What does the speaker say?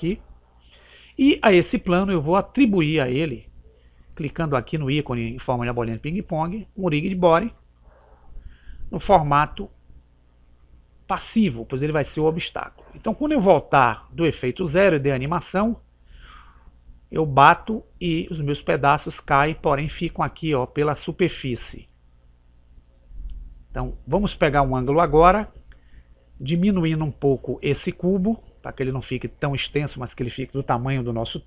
aqui. E a esse plano eu vou atribuir a ele, clicando aqui no ícone em forma de bolinha de ping-pong, um rigged body no formato passivo, pois ele vai ser o obstáculo. Então quando eu voltar do efeito 0 e de animação, eu bato e os meus pedaços caem, porém ficam aqui ó, pela superfície. Então vamos pegar um ângulo agora, diminuindo um pouco esse cubo, para que ele não fique tão extenso, mas que ele fique do tamanho do nosso